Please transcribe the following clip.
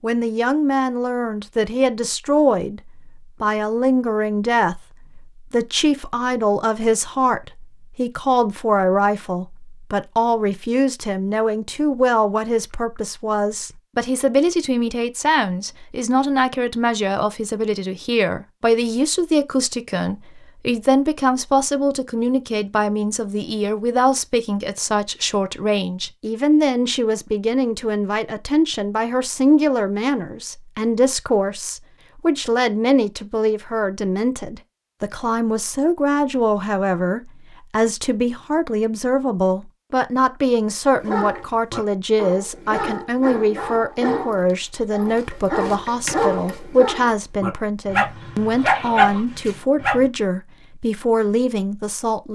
When the young man learned that he had destroyed, by a lingering death, the chief idol of his heart, he called for a rifle, but all refused him, knowing too well what his purpose was. But his ability to imitate sounds is not an accurate measure of his ability to hear. By the use of the acousticon, it then becomes possible to communicate by means of the ear without speaking at such short range. Even then she was beginning to invite attention by her singular manners and discourse, which led many to believe her demented. The climb was so gradual, however, as to be hardly observable. But not being certain what cartilage is, I can only refer inquirers to the notebook of the hospital, which has been printed, and went on to Fort Bridger before leaving the Salt